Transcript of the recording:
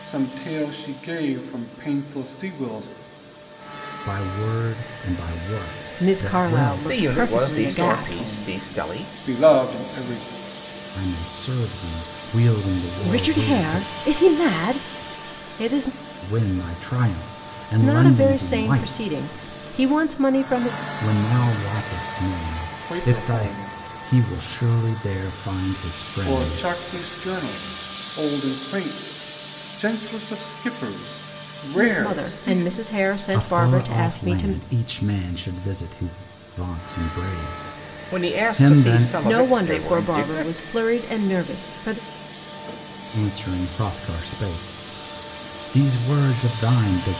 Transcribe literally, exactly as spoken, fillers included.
some tale she gave from painful sea-wills. By word and by word. Miss Carlyle looked the unit was the store-piece, the Stelly. Beloved in every... I may serve you, wielding the war. Richard Hare? Is he mad? It is... When I triumph, and not London a very sane light. Proceeding. He wants money from it. When thou lackest me, if thy... He will surely there find his friend. Or Chartley's journal, old and quaint, gentlest of skippers, rare. His mother and Missus Hare sent Barbara to ask me to... Each man should visit who vaunts and brave. When he asked Him to see some of it, no wonder poor Barbara was flurried and nervous, but... Answering Hrothgar spake, these words of thine, good